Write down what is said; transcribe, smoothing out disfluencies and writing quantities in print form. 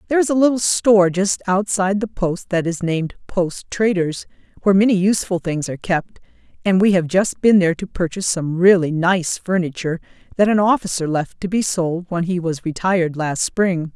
There's a little store just outside the post that is named Post Traders, where many useful things are kept, and we have just been there to purchase some really nice furniture that an officer left to be sold when he was retired last spring.